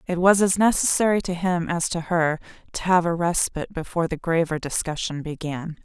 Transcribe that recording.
It was as necessary to him as to her to have a respite before the graver discussion began.